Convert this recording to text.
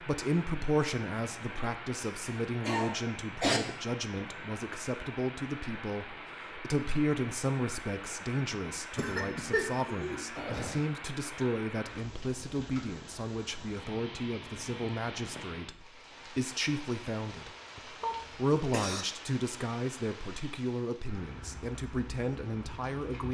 But in proportion as the practice of submitting religion to private judgment was acceptable to the people, it appeared in some respects dangerous to the rights of sovereigns, and seemed to destroy that implicit obedience on which the authority of the civil magistrate is chiefly founded. Were obliged to disguise their particular opinions and to pretend an entire agreement